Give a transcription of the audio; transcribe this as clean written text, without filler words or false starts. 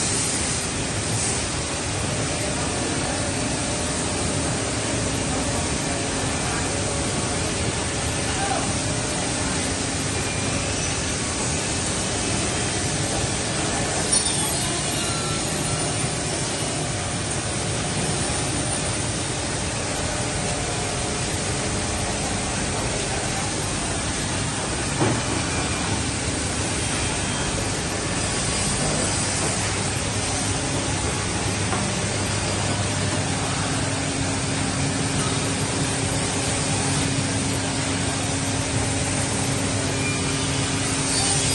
(no speech)